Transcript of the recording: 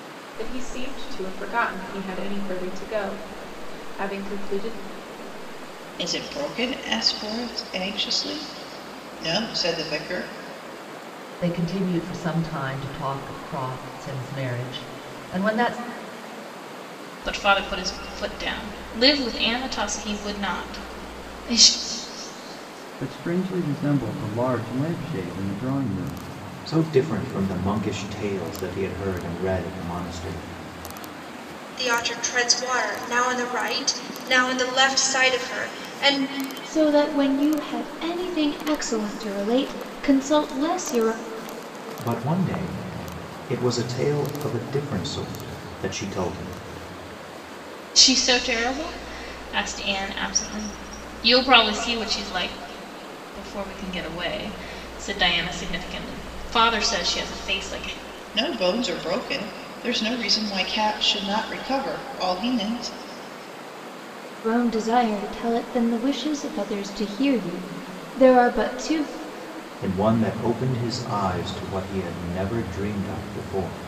that he seemed to have forgotten he had any further to go. Having concluded... "Is it broken?" asked Florence anxiously. "No," said the vicar. They continued for some time to talk of Crofts and his marriage, and when that... But father put his foot down. Live with Aunt Atossa he would not. But strangely resembled the large lampshade in the drawing room. So different from the monkish tales that he had heard and read at the monastery. The otter treads water, now on the right, now on the left side of her, and... So that when you have anything excellent to relate, consult less your... But one day, it was a tale of a different sort that she told him. "She's so terrible?" asked Anne absently. "You'll probably see what she's like before we can get away," said Diana significantly. "Father says she has a face like... No bones are broken. There's no reason why Cat should not recover all he needs." "Your own desire to tell it than the wishes of others to hear you. There are but two..." And one that opened his eyes to what he had never dreamed of before.